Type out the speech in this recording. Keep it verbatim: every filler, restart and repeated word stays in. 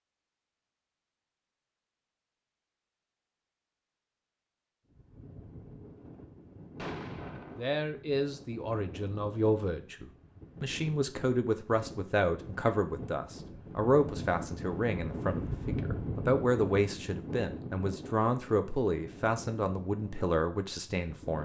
There is the origin of your virtue. The machine was coated with rust without and covered with dust. A rope was fastened to a ring in the front of the figure, about where the waist should have been, and was drawn through a pulley fastened on the wooden pillar which sustained the form.